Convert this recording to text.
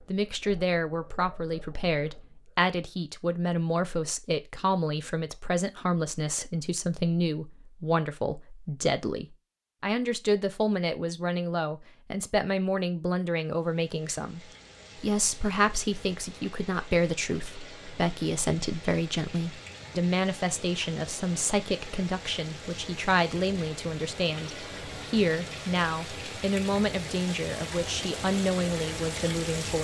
the mixture there were properly prepared, added heat would metamorphose it calmly from its present harmlessness into something new, wonderful, deadly. I understood the fulminate was running low, and spent my morning blundering over making some. Yes, perhaps he thinks you could not bear the truth, Becky assented very gently. A manifestation of some psychic conduction which he tried lamely to understand. Here, now, in a moment of danger of which he unknowingly was the moving force.